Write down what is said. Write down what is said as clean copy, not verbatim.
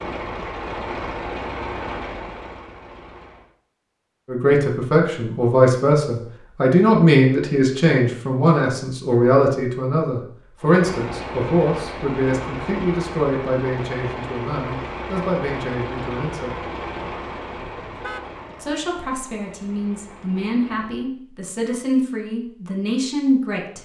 A greater perfection, or vice versa. I do not mean that he is changed from one essence or reality to another. For instance, a horse would be as completely destroyed by being changed into a man as by being changed into an insect. Social prosperity means the man happy, the citizen free, the nation great.